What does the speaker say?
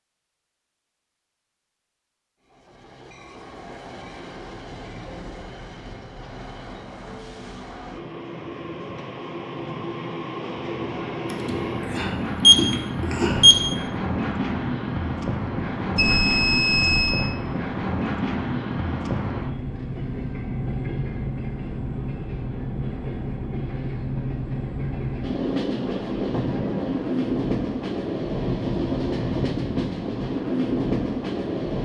(no speech)